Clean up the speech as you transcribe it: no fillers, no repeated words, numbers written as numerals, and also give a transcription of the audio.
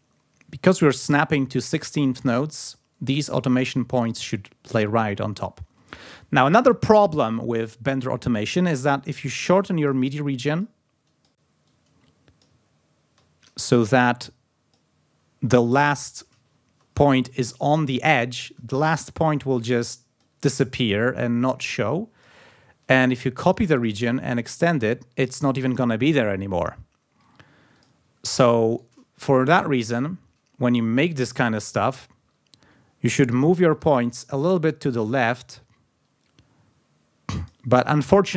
Because we're snapping to 16th nodes, these automation points should play right on top. Now, another problem with Bender automation is that if you shorten your MIDI region so that the last point is on the edge, the last point will just disappear and not show. And if you copy the region and extend it, it's not even going to be there anymore. So for that reason, when you make this kind of stuff, you should move your points a little bit to the left. But unfortunately,